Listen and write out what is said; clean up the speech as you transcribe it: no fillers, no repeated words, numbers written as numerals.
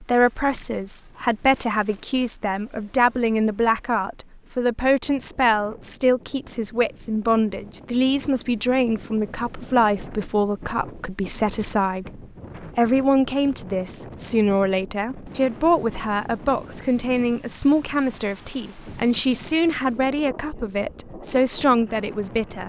Their oppressors had better have accused them of dabbling in the black art, for the potent spell still keeps his wits in bondage. The lees must be drained from the cup of life before the cup could be set aside. Everyone came to this, sooner or later. She had brought with her a box containing a small canister of tea, and she soon had ready a cup of it, so strong that it was bitter.